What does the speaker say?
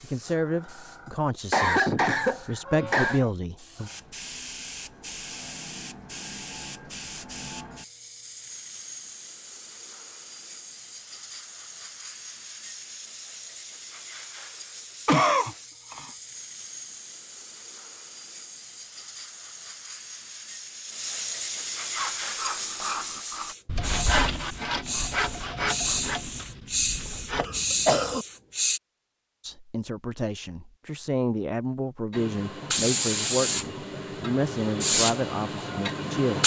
conservative consciousness, respectability. Interpretation. After seeing the admirable provision made for his work, we must enter the private office of Mr. Childs.